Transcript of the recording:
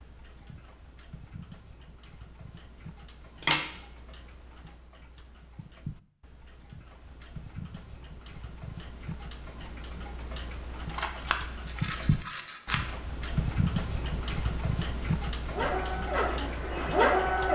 (no speech)